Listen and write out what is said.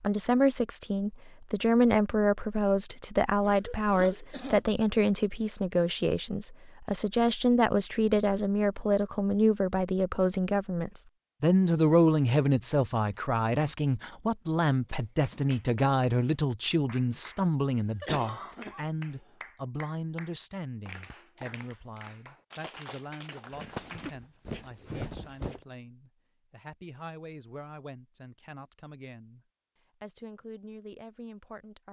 On December 16, the German emperor proposed to the Allied powers that they enter into peace negotiations, a suggestion that was treated as a mere political maneuver by the opposing governments. Then to the rolling heaven itself I cried, asking what lamp had destiny to guide her little children stumbling in the dark, and a blind understanding, heaven replied. That was the land of lost content, I see it shining plain, the happy highways where I went and cannot come again. As to include nearly every important